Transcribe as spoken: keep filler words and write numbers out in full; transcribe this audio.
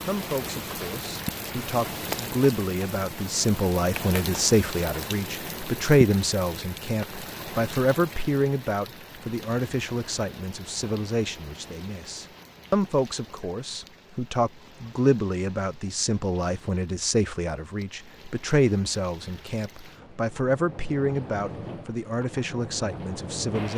Some folks, of course, who talk glibly about the simple life when it is safely out of reach, betray themselves in camp by forever peering about for the artificial excitements of civilization which they miss. Some folks, of course, who talk glibly about the simple life when it is safely out of reach, betray themselves in camp by forever peering about for the artificial excitements of civilization.